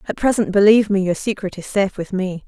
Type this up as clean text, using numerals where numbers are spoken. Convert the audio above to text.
At present, believe me, your secret is safe with me.